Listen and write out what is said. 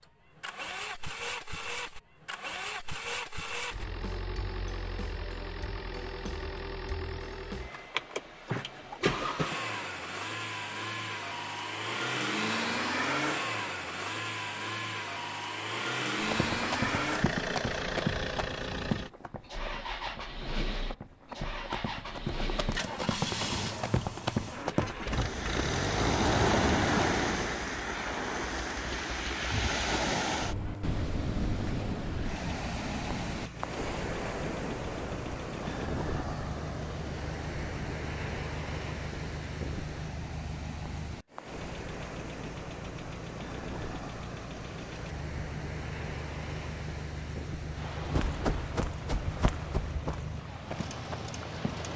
(no speech)